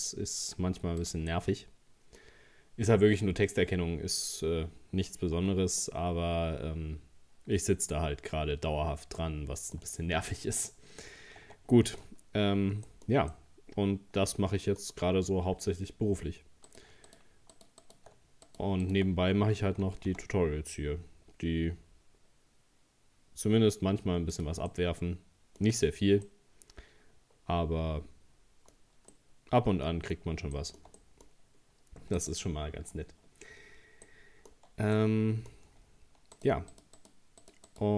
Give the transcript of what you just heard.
ist manchmal ein bisschen nervig. Ist halt wirklich nur Texterkennung, ist nichts Besonderes, aber ich sitze da halt gerade dauerhaft dran, was ein bisschen nervig ist. Gut, ja, und das mache ich jetzt gerade so hauptsächlich beruflich. Und nebenbei mache ich halt noch die Tutorials hier, die zumindest manchmal ein bisschen was abwerfen. Nicht sehr viel, aber ab und an kriegt man schon was. Das ist schon mal ganz nett. Ja.